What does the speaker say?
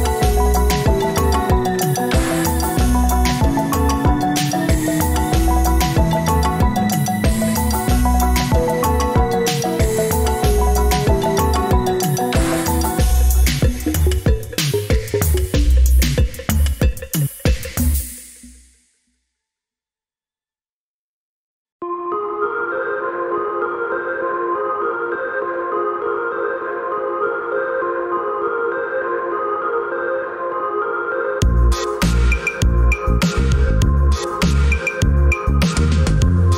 (no speech)